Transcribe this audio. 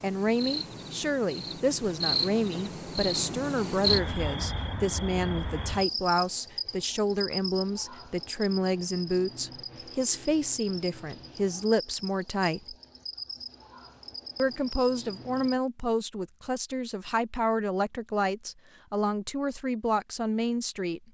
And Raimy? Surely this was not Raimy, but a sterner brother of his, this man with the tight blouse, the shoulder emblems, the trim legs and boots. His face seemed different, his lips more tight. They were composed of ornamental posts with clusters of high-powered electric lights along 2 or 3 blocks on Main Street.